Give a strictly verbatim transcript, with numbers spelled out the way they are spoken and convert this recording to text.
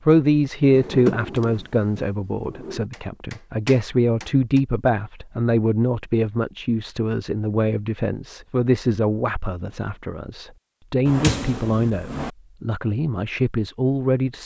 "Throw these here two aftermost guns overboard," said the captain. "I guess we are too deep abaft, and they would not be of much use to us in the way of defence, for this is a whapper that's after us. Dangerous people, I know. Luckily my ship is all ready to